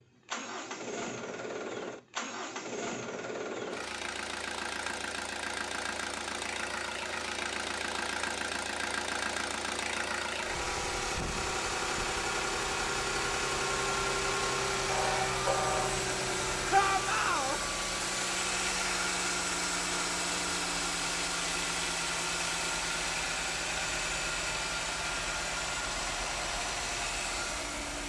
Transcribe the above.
(no speech)